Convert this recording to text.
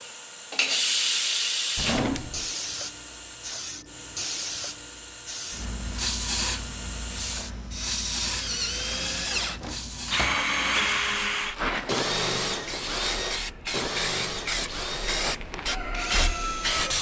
(no speech)